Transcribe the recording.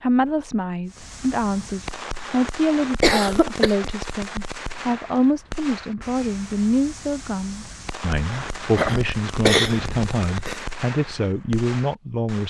Her mother smiled and answered, "My dear little girl of a lotus present, I have almost finished embroidering the new silk garment." 9. For permission is granted me to come home, and if so, you will not long